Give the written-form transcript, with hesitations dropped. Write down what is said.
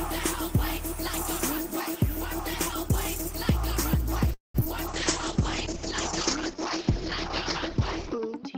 (no speech)